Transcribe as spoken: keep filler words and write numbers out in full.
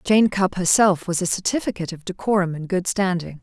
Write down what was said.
Jane Cupp herself was a certificate of decorum and good standing.